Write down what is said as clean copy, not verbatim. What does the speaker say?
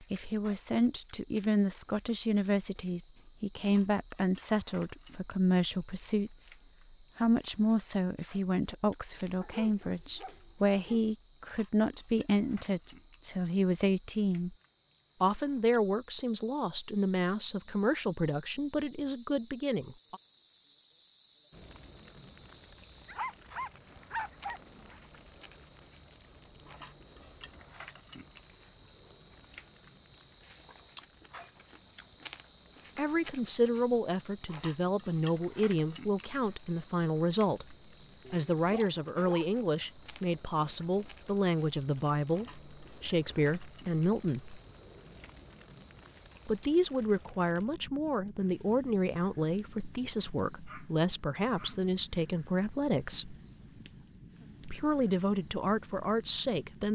If he were sent to even the Scottish universities, he came back unsettled for commercial pursuits. How much more so if he went to Oxford or Cambridge, where he could not be entered till he was 18. Often their work seems lost in the mass of commercial production, but it is a good beginning. Every considerable effort to develop a noble idiom will count in the final result, as the writers of early English made possible the language of the Bible, Shakespeare, and Milton. But these would require much more than the ordinary outlay for thesis work, less perhaps than is taken for athletics. Purely devoted to art for art's sake, then